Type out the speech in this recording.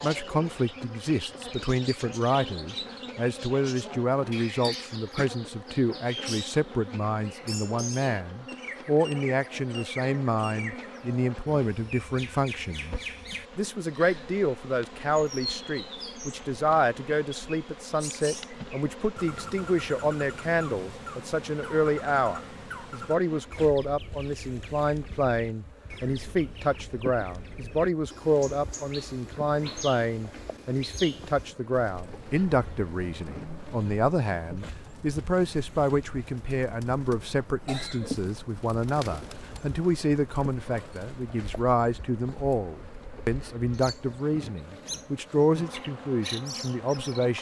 Much conflict exists between different writers as to whether this duality results from the presence of two actually separate minds in the one man, or in the action of the same mind in the employment of different functions. This was a great deal for those cowardly streets which desire to go to sleep at sunset and which put the extinguisher on their candles at such an early hour. His body was coiled up on this inclined plane and his feet touched the ground. His body was coiled up on this inclined plane and his feet touched the ground. Inductive reasoning, on the other hand, is the process by which we compare a number of separate instances with one another until we see the common factor that gives rise to them all. Of inductive reasoning, which draws its conclusions from the observation